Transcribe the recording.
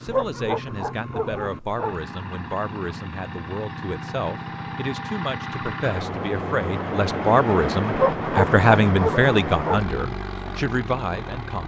Civilization has got the better of barbarism when barbarism had the world to itself. It is too much to profess to be afraid lest barbarism, after having been fairly got under, should revive and conquer.